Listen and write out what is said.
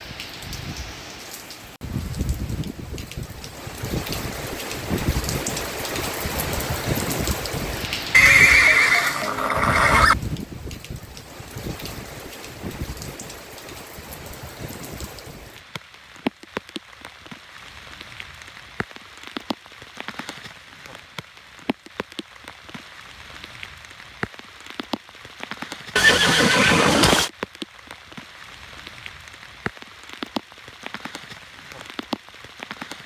(no speech)